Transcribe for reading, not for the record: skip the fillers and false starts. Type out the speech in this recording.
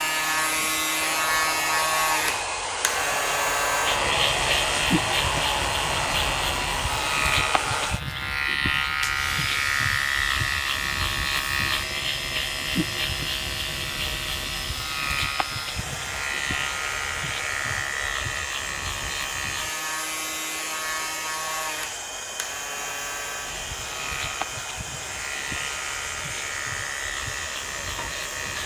(no speech)